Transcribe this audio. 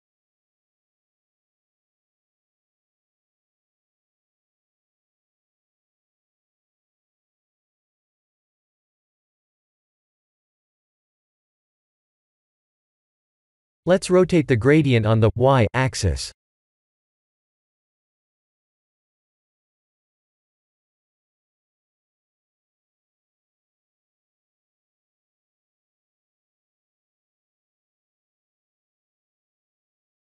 Let's rotate the gradient on the y-axis.